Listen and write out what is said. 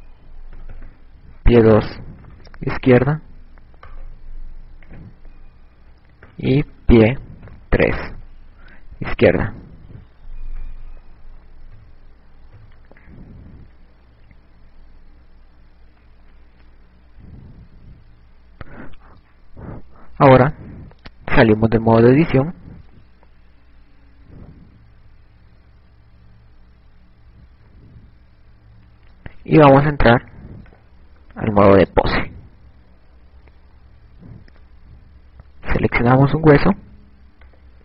pie 2 izquierda y pie 3 izquierda. Ahora salimos del modo de edición y vamos a entrar al modo de pose. Seleccionamos un hueso